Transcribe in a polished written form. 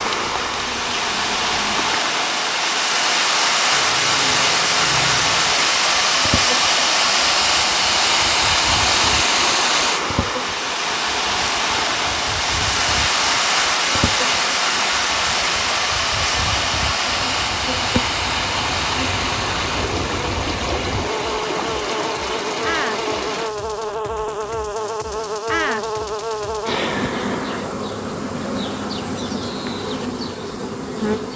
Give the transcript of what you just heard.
(no speech)